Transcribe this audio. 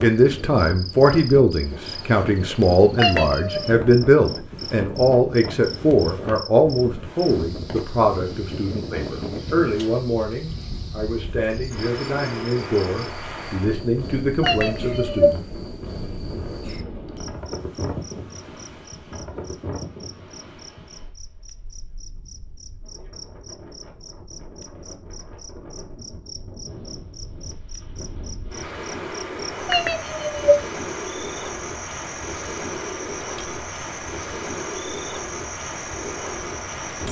In this time, 40 buildings, counting small and large, have been built, and all except 4 are almost wholly the product of student labor. Early one morning, I was standing near the dining room door, listening to the complaints of the students.